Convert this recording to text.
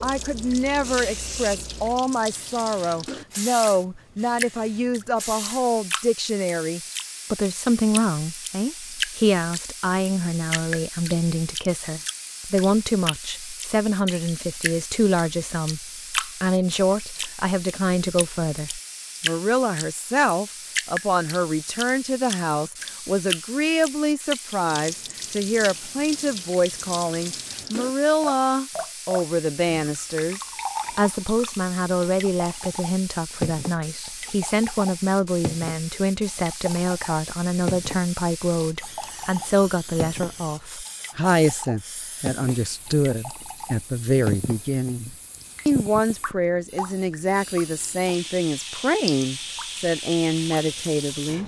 I could never express all my sorrow. No, not if I used up a whole dictionary. But there's something wrong, eh? He asked, eyeing her narrowly and bending to kiss her. They want too much. 750 is too large a sum. And in short, I have declined to go further. Marilla herself, upon her return to the house, was agreeably surprised to hear a plaintive voice calling, "Marilla," over the banisters. As the postman had already left Little Hintock for that night, he sent one of Melbury's men to intercept a mail cart on another turnpike road, and so got the letter off. Hyacinth had understood at the very beginning. One's prayers isn't exactly the same thing as praying, said Anne meditatively.